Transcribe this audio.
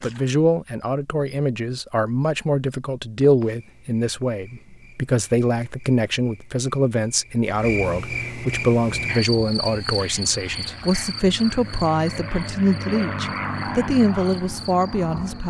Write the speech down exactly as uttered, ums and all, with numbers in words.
but visual and auditory images are much more difficult to deal with in this way because they lack the connection with physical events in the outer world, which belongs to visual and auditory sensations. Was sufficient to apprise the pretended leech that the invalid was far beyond his power.